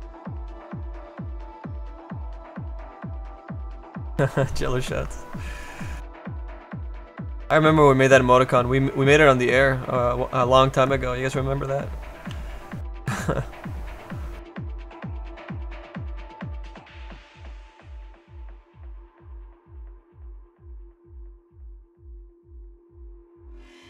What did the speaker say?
Jello shots. I remember when we made that emoticon. We made it on the air a long time ago. You guys remember that?